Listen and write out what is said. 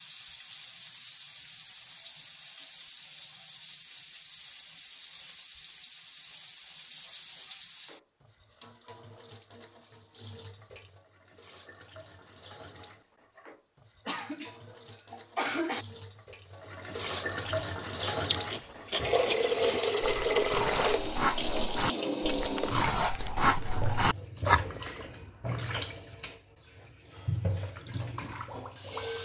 (no speech)